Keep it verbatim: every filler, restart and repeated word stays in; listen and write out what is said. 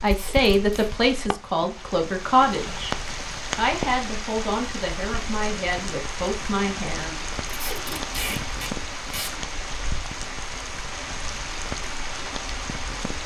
I say that the place is called Clover Cottage. I had to hold on to the hair of my head with both my hands.